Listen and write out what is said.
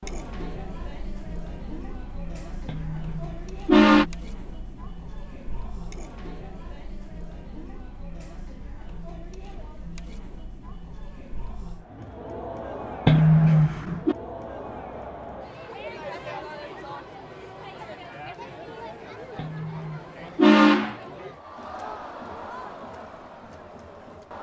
(no speech)